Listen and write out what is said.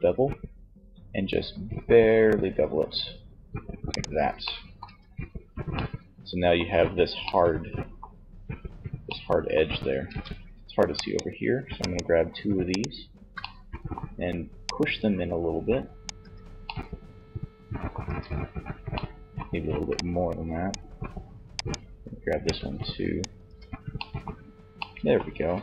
bevel and just barely bevel it like that. So now you have this hard edge there. It's hard to see over here, so I'm going to grab 2 of these and push them in a little bit. Maybe a little bit more than that. Grab this one too. There we go.